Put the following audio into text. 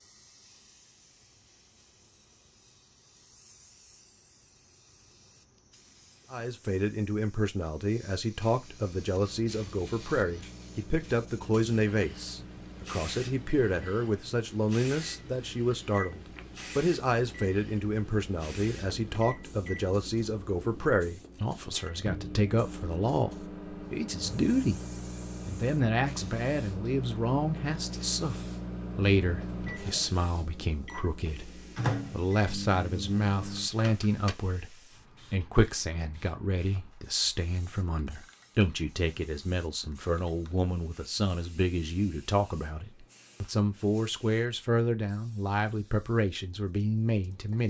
Eyes faded into impersonality as he talked of the jealousies of Gopher Prairie. He picked up the cloisonné vase. Across it he peered at her with such loneliness that she was startled. But his eyes faded into impersonality as he talked of the jealousies of Gopher Prairie. An officer's got to take up for the law. It's his duty. And them that acts bad and lives wrong has to suffer. Later, his smile became crooked, the left side of his mouth slanting upward, and Quicksand got ready to stand from under. Don't you take it as meddlesome for an old woman with a son as big as you to talk about it. But some 4 squares further down, lively preparations were being made to